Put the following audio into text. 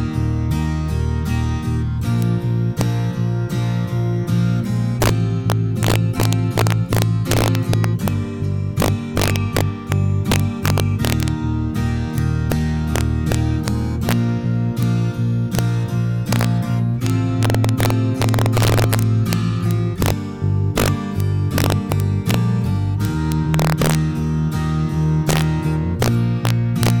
(no speech)